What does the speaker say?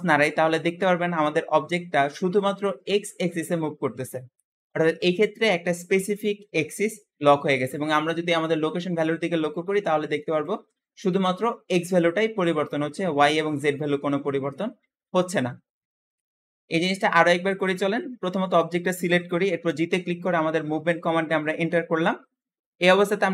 নাড়াই তাহলে দেখতে পারবেন আমাদের অবজেক্টটা শুধুমাত্র এক্স এক্সিসে মুভ করতেছে। অর্থাৎ এই ক্ষেত্রে একটা স্পেসিফিক এক্সিস লক হয়ে গেছে এবং আমরা যদি আমাদের লোকেশন ভ্যালুর দিকে লক্ষ্য করি তাহলে দেখতে পারবো শুধুমাত্র এক্স ভ্যালুটাই পরিবর্তন হচ্ছে, ওয়াই এবং জেড ভ্যালু কোনো পরিবর্তন হচ্ছে না। এই জিনিসটা আরো একবার করে চলেন। প্রথমত অবজেক্টটা সিলেক্ট করি, এরপর জিতে ক্লিক করে আমাদের মুভমেন্ট কমান্ডে আমরা এন্টার করলাম। এই অবস্থাতে